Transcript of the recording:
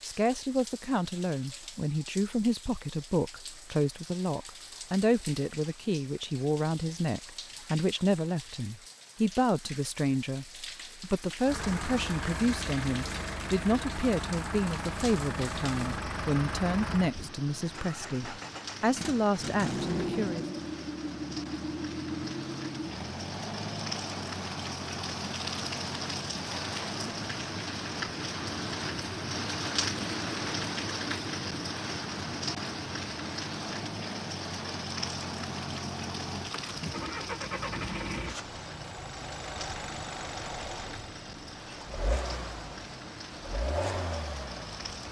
Scarcely was the Count alone when he drew from his pocket a book closed with a lock, and opened it with a key which he wore round his neck, and which never left him. He bowed to the stranger, but the first impression produced on him did not appear to have been of the favourable kind when he turned next to Mrs. Prestley. As the last act in the curious...